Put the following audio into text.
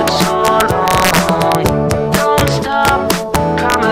(no speech)